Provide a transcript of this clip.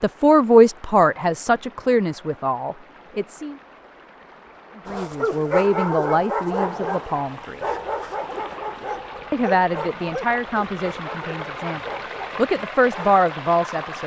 The four-voiced part has such a clearness withal, it seemed breezes were waving the lithe leaves of the palm tree. I have added that the entire composition contains examples. Look at the first bar of the valse episode.